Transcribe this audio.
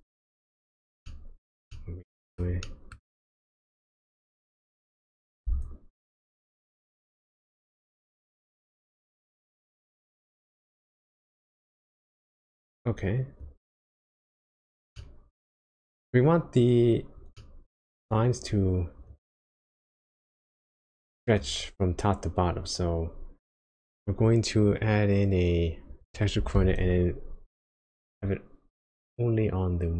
Okay. We want the lines to stretch from top to bottom, so we're going to add in a texture coordinate and then have it only on the